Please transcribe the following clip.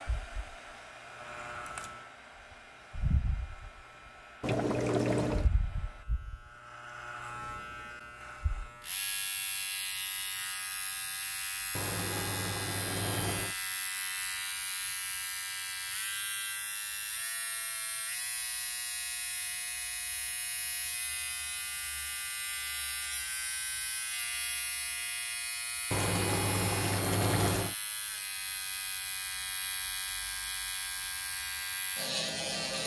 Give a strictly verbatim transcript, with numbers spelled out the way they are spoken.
(no speech)